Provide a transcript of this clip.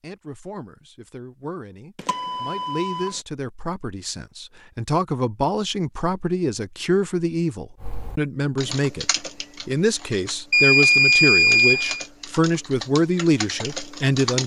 Ant-reformers, if there were any, might lay this to their property sense and talk of abolishing property as a cure for the evil. Members make it. In this case, there was the material which, furnished with worthy leadership, ended